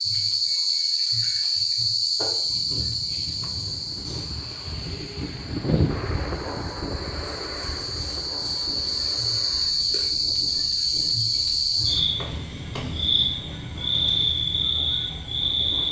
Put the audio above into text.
(no speech)